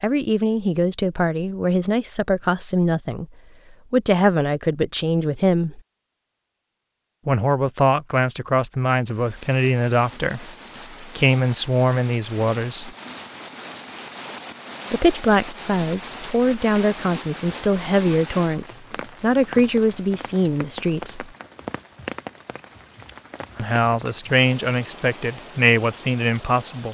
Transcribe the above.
Every evening he goes to a party where his nice supper costs him nothing. Would to heaven I could but change with him." One horrible thought glanced across the minds of both Kennedy and the doctor. Cayman swarm in these waters. The pitch-black clouds poured down their contents in still heavier torrents. Not a creature was to be seen in the streets. Howls, a strange, unexpected, nay, what seemed impossible